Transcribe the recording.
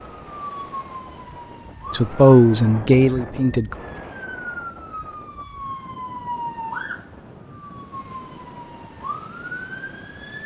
with bows and gaily painted